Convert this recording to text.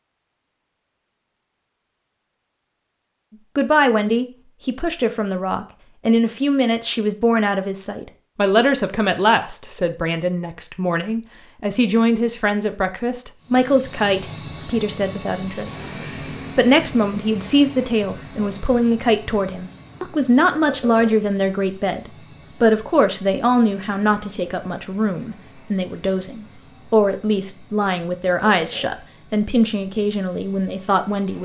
Goodbye, Wendy. He pushed her from the rock, and in a few minutes she was borne out of his sight. My letters have come at last, said Brandon next morning, as he joined his friends at breakfast. Michael's kite, Peter said without interest. But next moment he had seized the tail and was pulling the kite toward him. The rock was not much larger than their great bed, but of course they all knew how not to take up much room, and they were dozing. Or at least lying with their eyes shut, and pinching occasionally when they thought Wendy